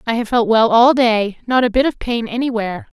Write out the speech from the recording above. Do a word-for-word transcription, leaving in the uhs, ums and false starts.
I have felt well all day, not a bit of pain anywhere.